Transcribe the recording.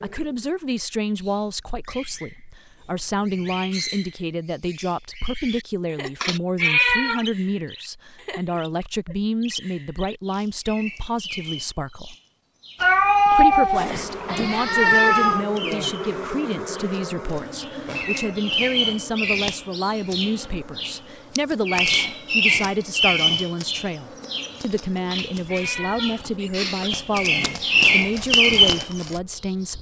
I could observe these strange walls quite closely. Our sounding lines indicated that they dropped perpendicularly for more than 300 meters, and our electric beams made the bright limestone positively sparkle. Pretty perplexed, Dumont d'Urville didn't know if he should give credence to these reports, which had been carried in some of the less reliable newspapers. Nevertheless, he decided to start on Dillon's trail. To the command in a voice loud enough to be heard by his following, the major rode away from the blood-stained spot.